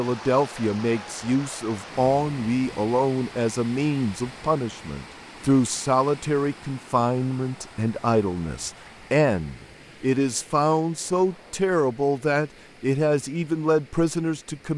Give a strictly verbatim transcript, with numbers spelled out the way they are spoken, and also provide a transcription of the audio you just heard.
Philadelphia makes use of ennui alone as a means of punishment through solitary confinement and idleness, and it is found so terrible that it has even led prisoners to commit